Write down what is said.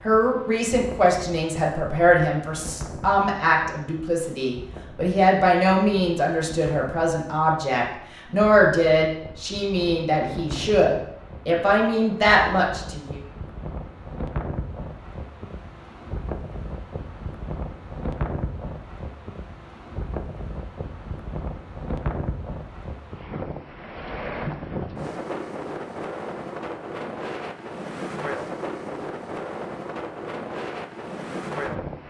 Her recent questionings had prepared him for some act of duplicity, but he had by no means understood her present object, nor did she mean that he should. If I mean that much to you.